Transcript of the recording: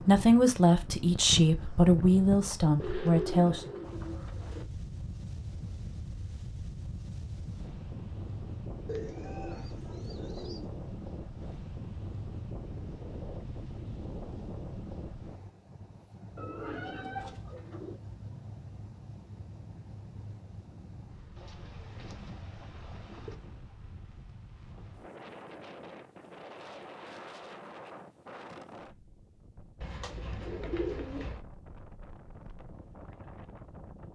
Nothing was left to eat sheep but a wee little stump where a tail